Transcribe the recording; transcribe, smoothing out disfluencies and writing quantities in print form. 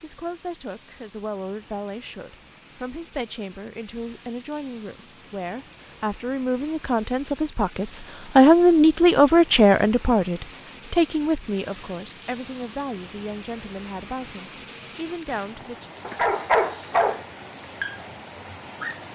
His clothes I took, as a well-ordered valet should, from his bedchamber into an adjoining room, where, after removing the contents of his pockets, I hung them neatly over a chair and departed, taking with me, of course, everything of value the young gentleman had about him, even down to the